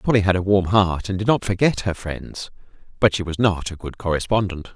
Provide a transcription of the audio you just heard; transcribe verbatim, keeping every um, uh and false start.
Polly had a warm heart and did not forget her friends, but she was not a good correspondent.